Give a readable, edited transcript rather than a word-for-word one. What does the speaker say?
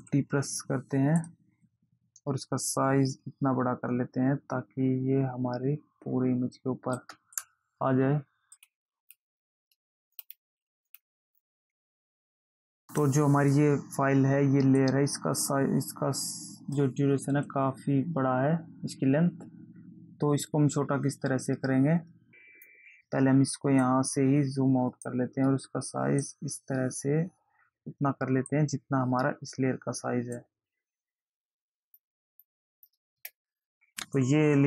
D press करते हैं और इसका साइज इतना बड़ा कर लेते हैं ताकि ये हमारी पूरी इमेज के ऊपर आ जाए। तो जो हमारी ये फाइल है, ये लेयर है, इसका साइज, इसका जो ड्यूरेशन है काफ़ी बड़ा है, इसकी लेंथ। तो इसको हम छोटा किस तरह से करेंगे, पहले हम इसको यहाँ से ही जूम आउट कर लेते हैं और उसका साइज इस तरह से उतना कर लेते हैं जितना हमारा इस लेयर का साइज है। तो ये